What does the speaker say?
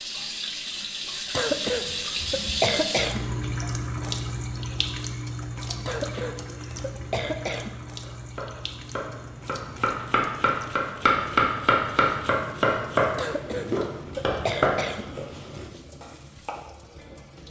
(no speech)